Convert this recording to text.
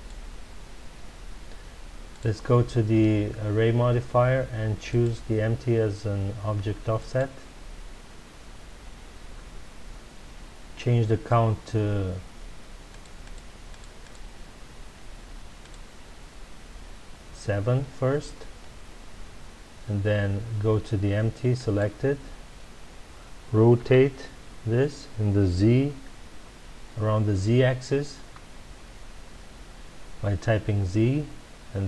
Let's go to the array modifier and choose the empty as an object offset. Change the count to 7 first, and then go to the empty selected, rotate this in the Z, around the Z axis by typing Z, and